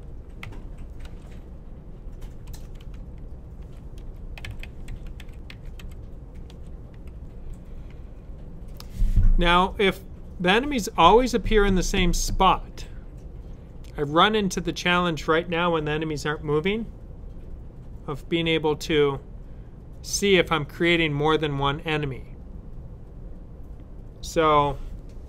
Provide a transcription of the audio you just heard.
Now, if the enemies always appear in the same spot, I've run into the challenge right now when the enemies aren't moving of being able to see if I'm creating more than one enemy. So